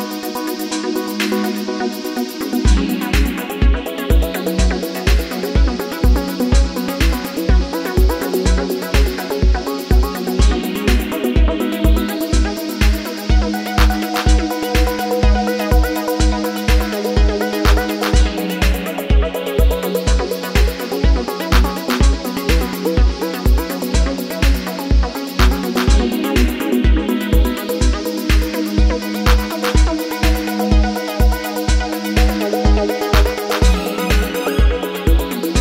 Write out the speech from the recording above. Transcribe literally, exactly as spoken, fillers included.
(no speech)